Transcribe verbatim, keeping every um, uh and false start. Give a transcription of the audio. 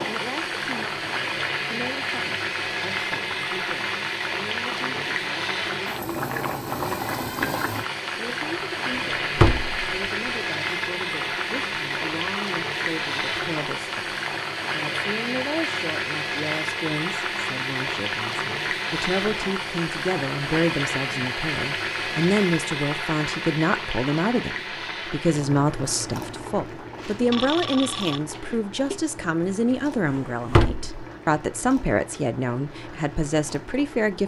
And at last it came up. He made a sound, and stopped again, and then returned to the When it came to the front door, there was another guard before the door, this time a long neck shoulder with a terrible scar. "That's the end of those short-necked rascals," said one shipmaster. The terrible teeth came together and buried themselves in the pillow, and then Mister Wolf found he could not pull them out again, because his mouth was stuffed full. But the umbrella in his hands proved just as common as any other umbrella might. Brought that some parrots he had known had possessed a pretty fair gift